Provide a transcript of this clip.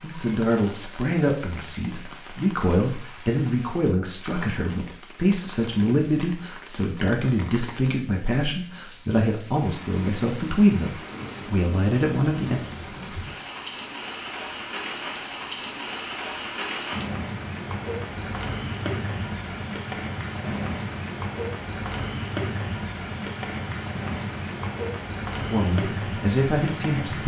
So Darnold sprang up from her seat, recoiled, and in recoiling struck at her with a face of such malignity, so darkened and disfigured by passion, that I had almost thrown myself between them. We alighted at one again. Woman, as if I had seen her